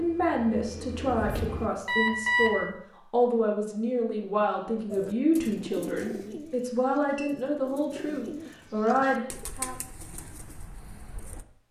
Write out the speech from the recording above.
Madness to try to cross in storm, although I was nearly wild thinking of you two children. It's while I didn't know the whole truth, or I'd have